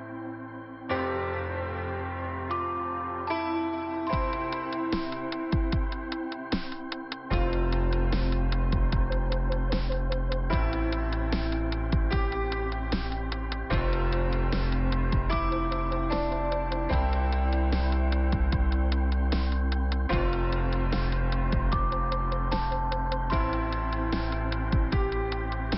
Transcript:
(no speech)